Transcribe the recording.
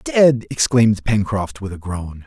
"Dead!" exclaimed Pencroft with a groan.